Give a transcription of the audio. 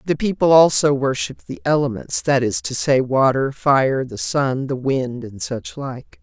The people also worshipped the elements, that is to say, water, fire, the sun, the wind, and such like.